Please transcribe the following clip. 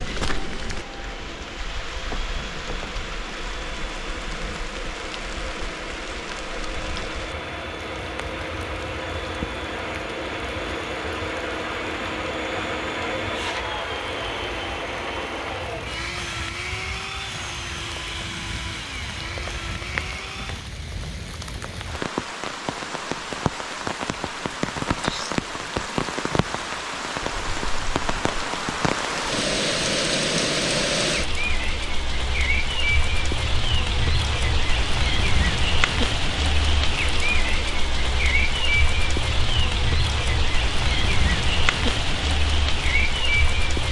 (no speech)